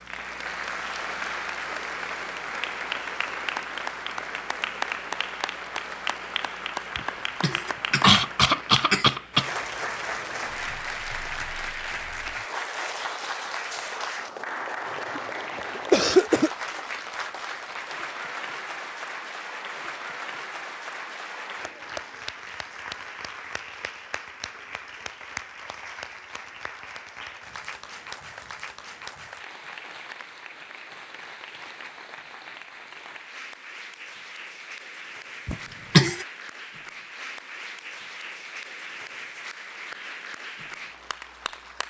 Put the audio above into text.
(no speech)